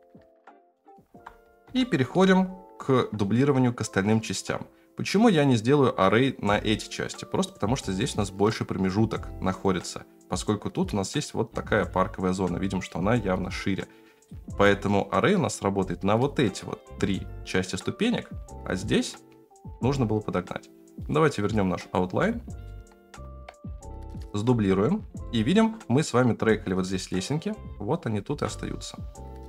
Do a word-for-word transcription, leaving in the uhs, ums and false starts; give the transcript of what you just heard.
И переходим к дублированию к остальным частям. Почему я не сделаю array на эти части? Просто потому, что здесь у нас больше промежуток находится, поскольку тут у нас есть вот такая парковая зона. Видим, что она явно шире. Поэтому array у нас работает на вот эти вот три части ступенек, а здесь нужно было подогнать. Давайте вернем наш outline, сдублируем и видим, мы с вами трекали вот здесь лесенки, вот они тут и остаются.